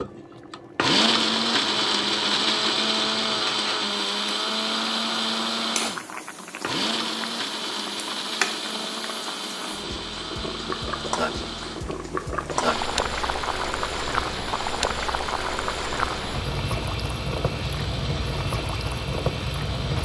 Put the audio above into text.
(no speech)